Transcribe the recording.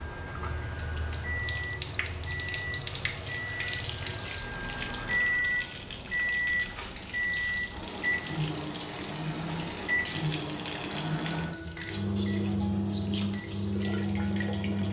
(no speech)